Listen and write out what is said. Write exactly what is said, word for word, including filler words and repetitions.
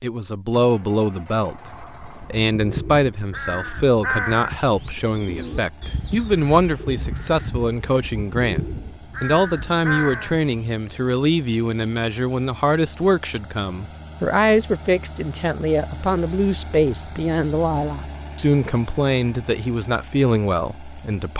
It was a blow below the belt, and in spite of himself, Phil could not help showing the effect. You've been wonderfully successful in coaching Grant, and all the time you were training him to relieve you in a measure when the hardest work should come. Her eyes were fixed intently upon the blue space beyond the lilac. Soon complained that he was not feeling well, and departed.